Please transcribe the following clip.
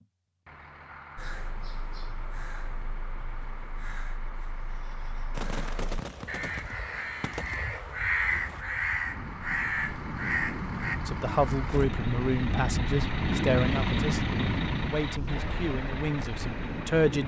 Of the huddled group of marooned passengers staring up at us, waiting his cue in the wings of some turgid